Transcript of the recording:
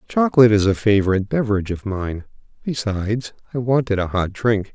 Chocolate is a favorite beverage of mine. Besides, I wanted a hot drink.